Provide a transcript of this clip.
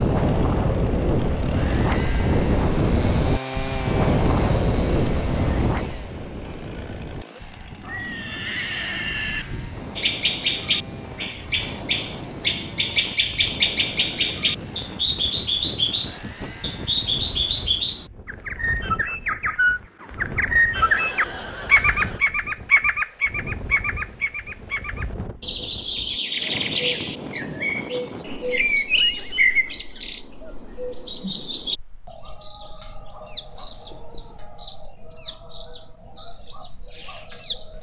(no speech)